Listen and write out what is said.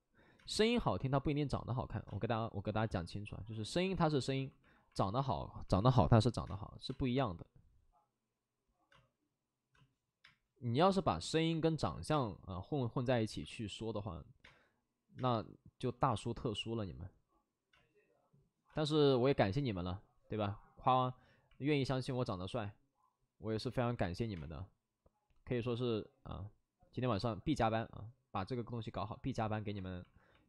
声音好听它不一定长得好看，我给大家讲清楚啊，就是声音它是声音，长得好它是长得好，是不一样的。你要是把声音跟长相混在一起去说的话，那就大输特输了你们。但是我也感谢你们了，对吧？愿意相信我长得帅，我也是非常感谢你们的，可以说是今天晚上必加班啊，把这个东西搞好，必加班给你们